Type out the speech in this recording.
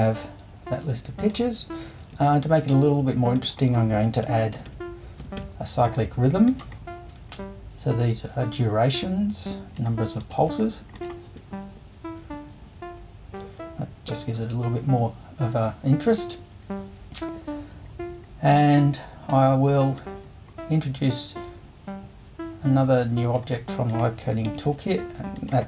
Have that list of pictures. To make it a little bit more interesting, I'm going to add a cyclic rhythm. So these are durations, numbers of pulses. That just gives it a little bit more of interest. And I will introduce another new object from the Web Coding Toolkit, and that's